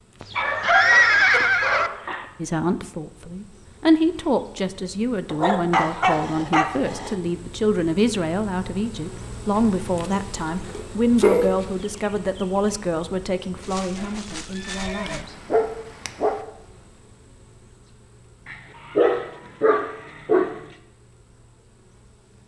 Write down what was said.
His aunt thoughtfully. And he talked just as you were doing when God called on him first to lead the children of Israel out of Egypt. Long before that time, Windsor girl who discovered that the Wallace girls were taking Florrie Hamilton into their lives.